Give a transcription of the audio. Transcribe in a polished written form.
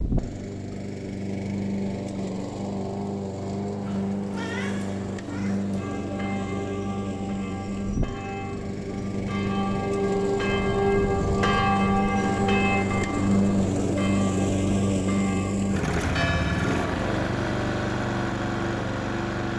(no speech)